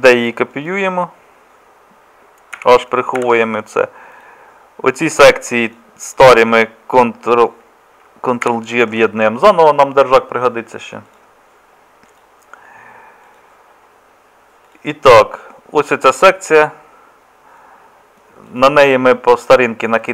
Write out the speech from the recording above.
де її копіюємо, аж приховуємо це. Оці секції старі ми Ctrl-G об'єднуємо. Заново нам держак пригодиться ще. І так, ось ця секція. На неї ми по старинці накидаємо